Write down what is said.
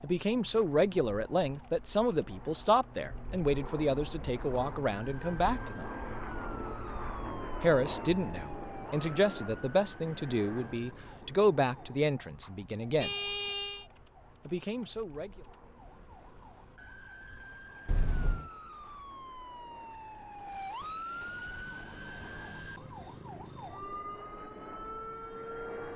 It became so regular at length that some of the people stopped there and waited for the others to take a walk around and come back to them. Harris didn't know, and suggested that the best thing to do would be to go back to the entrance and begin again. It became so regular.